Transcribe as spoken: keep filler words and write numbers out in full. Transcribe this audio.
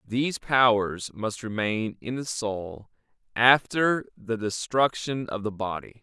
These powers must remain in the soul after the destruction of the body.